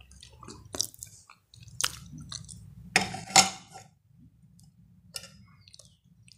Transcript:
(no speech)